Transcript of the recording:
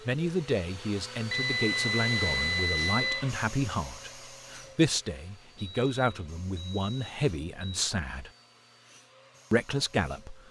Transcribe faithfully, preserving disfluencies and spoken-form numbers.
Many the day he has entered the gates of Llangorren with a light and happy heart. This day he goes out of them with one heavy and sad. Reckless gallop,